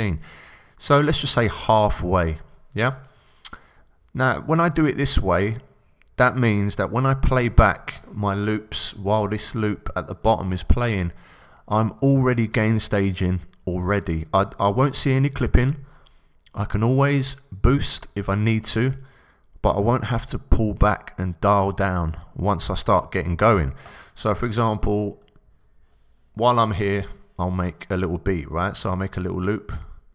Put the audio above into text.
So let's just say halfway, yeah? Now, when I do it this way, that means that when I play back my loops while this loop at the bottom is playing, I'm already gain staging already. I won't see any clipping. I can always boost if I need to, but I won't have to pull back and dial down once I start getting going. So for example, while I'm here, I'll make a little beat, right? So I'll make a little loop.